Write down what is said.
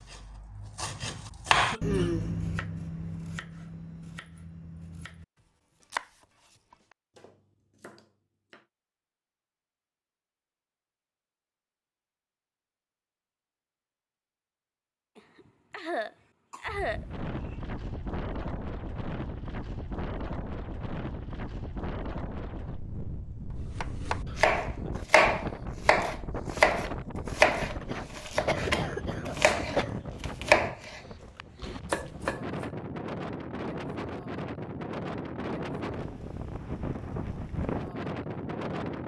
(no speech)